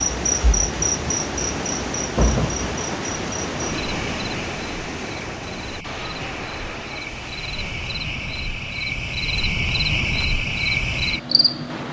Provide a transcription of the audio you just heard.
(no speech)